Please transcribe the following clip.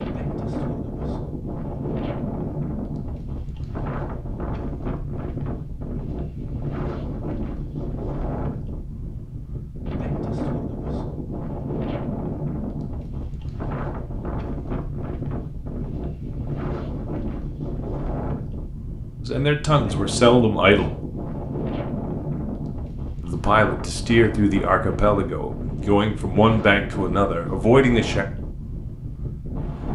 Vento assurdo questo. Vento assurdo questo. And their tongues were seldom idle. The pilot to steer through the archipelago, going from one bank to another, avoiding the